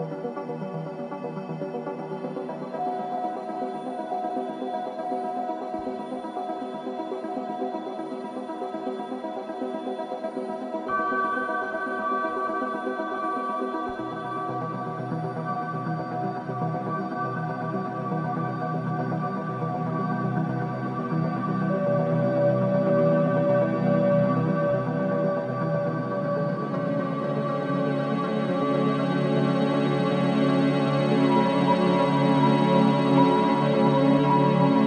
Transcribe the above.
(no speech)